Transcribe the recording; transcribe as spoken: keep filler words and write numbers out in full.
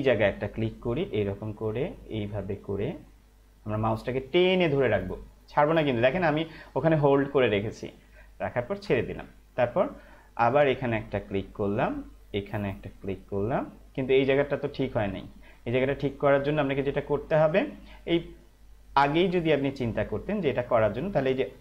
এই জায়গায় একটা ক্লিক করি, এরকম করে এইভাবে করে আমরা মাউসটাকে টেনে ধরে রাখবো, ছাড়বো না কিন্তু। দেখেন আমি ওখানে হোল্ড করে রেখেছি, রাখার পর ছেড়ে দিলাম। তারপর আবার এখানে একটা ক্লিক করলাম, এখানে একটা ক্লিক করলাম, কিন্তু এই জায়গাটা তো ঠিক হয় নাই। এই জায়গাটা ঠিক করার জন্য আপনাকে যেটা করতে হবে, এই আগেই যদি আপনি চিন্তা করতেন যে এটা করার জন্য, তাহলে এই যে